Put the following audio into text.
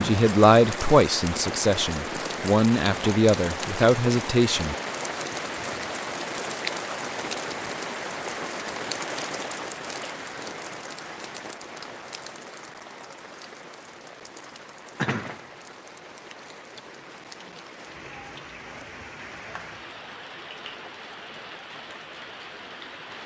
She had lied twice in succession, one after the other, without hesitation.